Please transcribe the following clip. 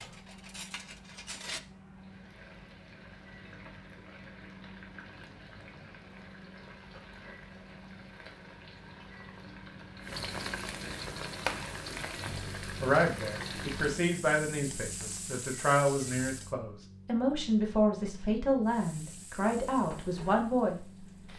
Arrived there, he perceived by the newspapers that the trial was near its close. Emotion before this fatal land cried out with one voice,